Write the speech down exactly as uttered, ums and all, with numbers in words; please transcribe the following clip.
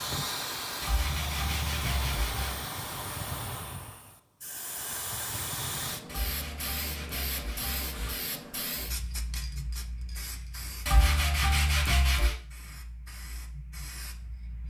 (no speech)